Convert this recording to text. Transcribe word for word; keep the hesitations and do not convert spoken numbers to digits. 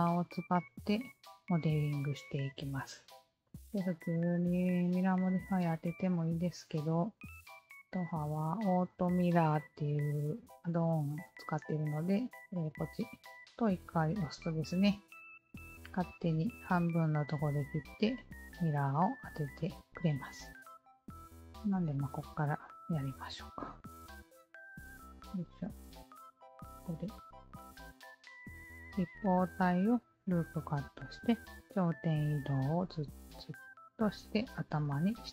を使ってモデリングしていきます。で普通にミラーモディファイア当ててもいいですけど、トハはオートミラーっていうアドオンを使っているので、えー、ポチッといっかい押すとですね、勝手に半分のところで切ってミラーを当ててくれます。なんで、まあ、ここからやりましょうか。よいしょ。ここで立方体をループカットして、頂点移動をずっとして頭に指